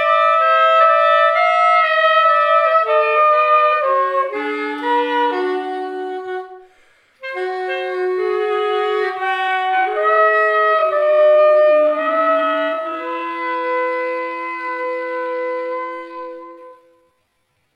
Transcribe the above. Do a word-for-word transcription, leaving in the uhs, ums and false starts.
(no speech)